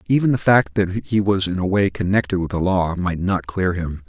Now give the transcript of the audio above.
Even the fact that he was in a way connected with the law might not clear him.